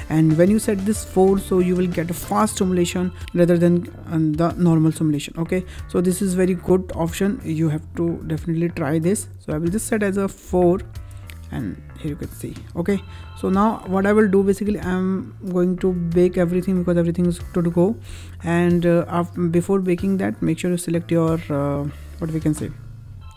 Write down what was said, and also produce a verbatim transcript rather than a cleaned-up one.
and when you set this four, so you will get a fast simulation rather than uh, the normal simulation. Okay, so this is very good option, you have to definitely try this. So I will just set as a four, and here you can see. Okay, so now what I will do, basically I'm going to bake everything because everything is good to go. And uh, after, before baking that, make sure you select your uh, what we can say